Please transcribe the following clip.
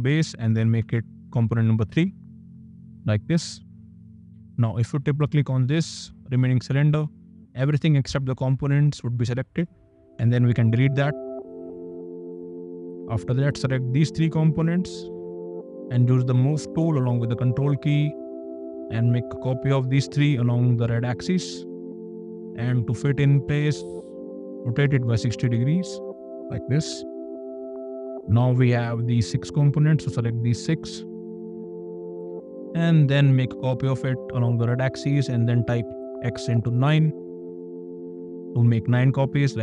base and then make it component number 3 like this. Now if you double click on this remaining cylinder, everything except the components would be selected, and then we can delete that. After that, select these 3 components and use the move tool along with the control key and make a copy of these 3 along the red axis, and to fit in place, rotate it by 60 degrees like this. Now we have these 6 components, so select these 6 and then make a copy of it along the red axis and then type X into 9 to make 9 copies.